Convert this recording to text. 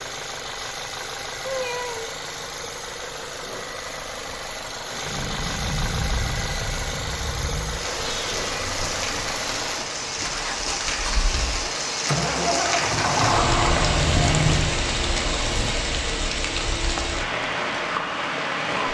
(no speech)